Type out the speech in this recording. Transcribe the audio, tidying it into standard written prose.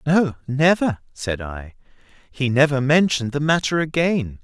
"Oh, never," said I. "He never mentioned the matter again.